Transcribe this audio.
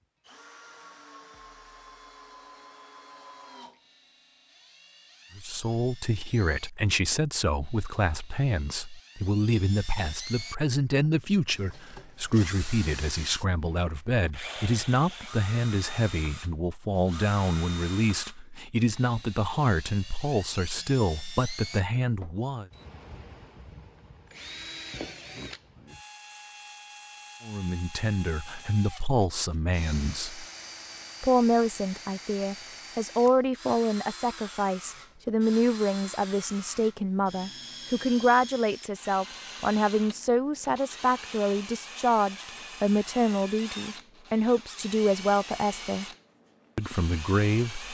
Soul to hear it, and she said so with clasped hands. "It will live in the past, the present, and the future," Scrooge repeated as he scrambled out of bed. "It is not that the hand is heavy and will fall down when released. It is not that the heart and pulse are still, but that the hand was. Warm and tender, and the pulse a man's." Poor Millicent, I fear, has already fallen a sacrifice to the maneuverings of this mistaken mother, who congratulates herself on having so satisfactorily discharged her maternal duty, and hopes to do as well for Esther. From the grave